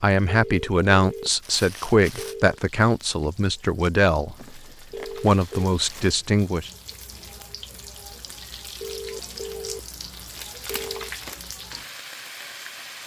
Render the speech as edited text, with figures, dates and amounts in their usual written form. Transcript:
"I am happy to announce," said Quigg, "that the counsel of Mr. Waddell, one of the most distinguished